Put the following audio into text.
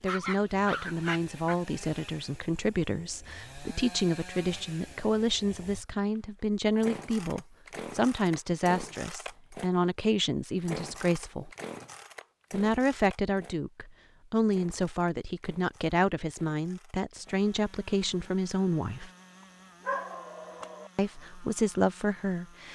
There was no doubt in the minds of all these editors and contributors, the teaching of a tradition that coalitions of this kind have been generally feeble, sometimes disastrous, and on occasions even disgraceful. The matter affected our Duke, only insofar that he could not get out of his mind that strange application from his own wife. Life was his love for her,